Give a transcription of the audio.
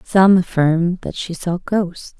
Some affirm that she saw ghosts.